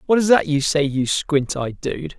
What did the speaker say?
What does that you say, you squint-eyed dude?